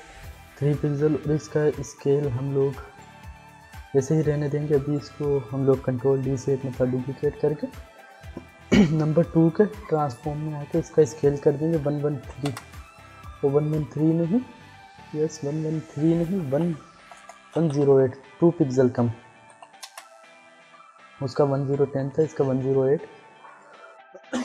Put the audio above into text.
3 pixel और इसका scale हम लोग ऐसे ही रहने देंगे। अभी इसको हम लोग कंट्रोल D से एक मतलब डुप्लीकेट करके नंबर 2 के ट्रांसफॉर्म में आके इसका स्केल कर देंगे 113। तो 113 नहीं, यस 113 नहीं 108, 2 पिक्सल कम। उसका 1010 था, इसका 108।